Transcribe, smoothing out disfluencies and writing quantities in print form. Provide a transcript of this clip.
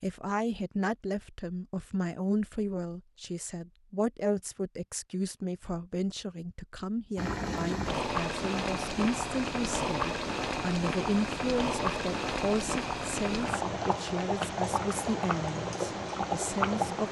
"If I had not left him of my own free will," she said, "what else would excuse me for venturing to come here to find that my friend was instantly slain under the influence of that palsied sense which levels us with the elements, the sense of